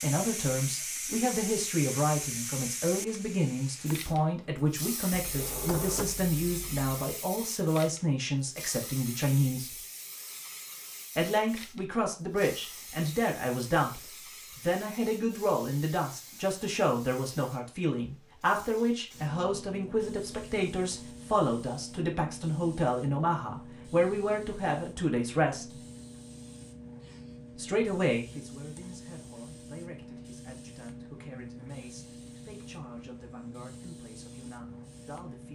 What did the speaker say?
In other terms, we have the history of writing from its earliest beginnings to the point at which we connect it with the system used now by all civilized nations excepting the Chinese. At length we crossed the bridge, and there I was dumped. Then I had a good roll in the dust, just to show there was no hard feeling, after which a host of inquisitive spectators followed us to the Paxton Hotel in Omaha, where we were to have a 2 days rest. Straight away, His Worthiness Herhor directed his adjutant, who carried a mace, to take charge of the vanguard in place of Yunnan.